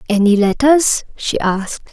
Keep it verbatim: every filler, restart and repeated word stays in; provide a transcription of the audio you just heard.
"Any letters?" she asked.